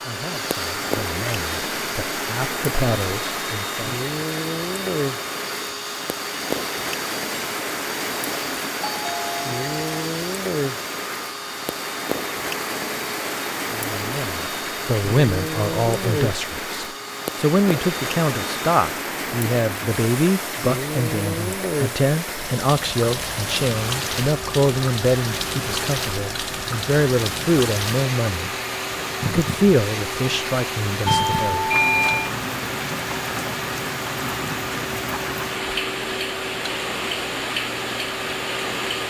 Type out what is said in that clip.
Half the paddles. The women are all industrious. So when we took account of stock, we have the baby, Buck and Dandy, a tent, an ox yoke and chain, enough clothing and bedding to keep us comfortable, and very little food and no money. I could feel the fish striking against the boat.